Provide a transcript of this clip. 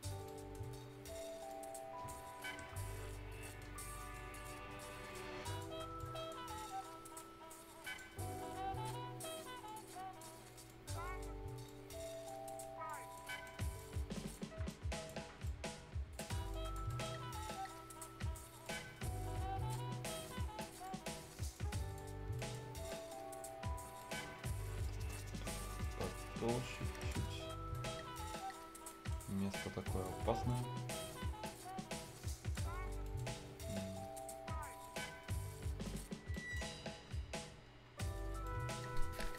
Толще чуть. Место такое опасное.